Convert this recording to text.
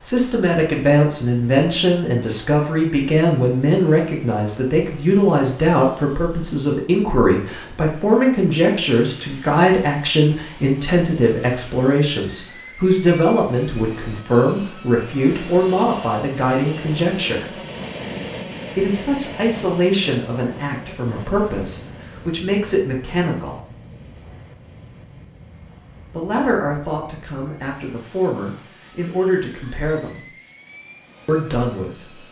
Systematic advance in invention and discovery began when men recognized that they could utilize doubt for purposes of inquiry by forming conjectures to guide action in tentative explorations, whose development would confirm, refute, or modify the guiding conjecture. It is such isolation of an act from a purpose which makes it mechanical. The latter are thought to come after the former in order to compare them. We're done with.